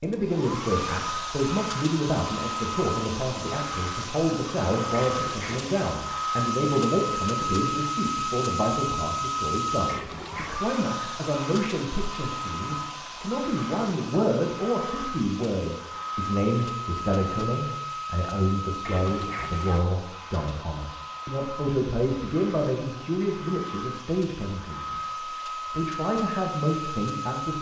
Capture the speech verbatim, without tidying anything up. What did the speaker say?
In the beginning of the first act, there is much moving about and extra talk on the part of the actors to hold the crowd while settle them down, and enable the later commentators to speak before the vital part of the story starts. The climax of a motion picture scene cannot be one word or fifty words. His name is Falcone, and it owns the scales of the Royal Dharmakala. What photoplays begin by making curious miniatures of stage presentations. They try to have most things as the